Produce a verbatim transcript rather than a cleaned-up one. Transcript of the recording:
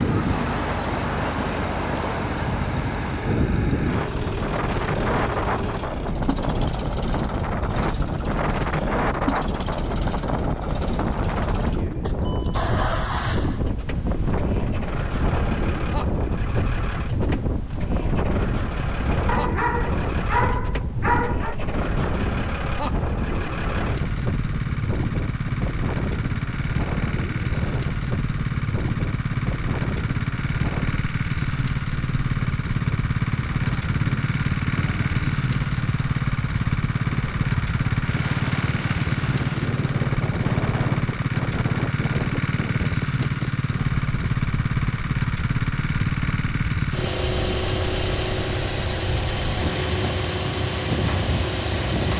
(no speech)